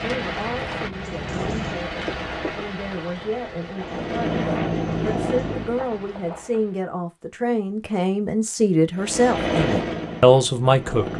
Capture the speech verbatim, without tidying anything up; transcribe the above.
They were all finished at one table, and there was yet an empty place. But soon the girl we had seen get off the train came and seated herself in it. Bells of my cook